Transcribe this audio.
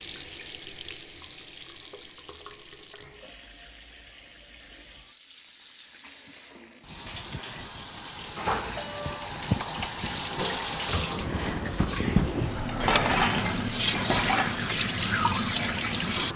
(no speech)